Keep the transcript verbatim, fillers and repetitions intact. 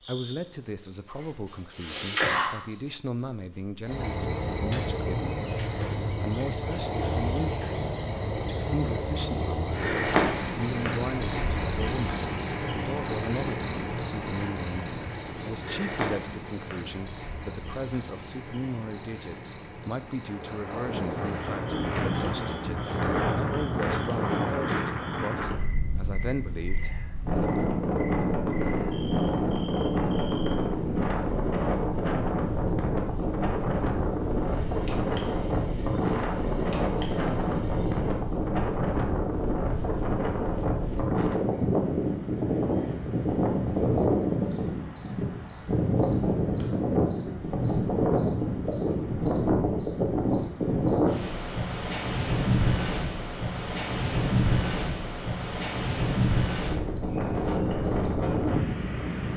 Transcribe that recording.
I was led to this as a probable conclusion by the additional mame being generally used as a match grade and more especially from the incas, which is single fishing mama, in the iguana region of a woman, the daughter of another woman with supernumerary. I was chiefly led to the conclusion that the presence of supernumerary digits might be due to reversion from the fact that such digits are all very strongly inverted, but, as I then believed,